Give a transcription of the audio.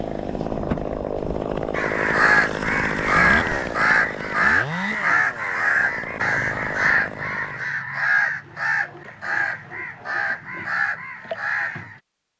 (no speech)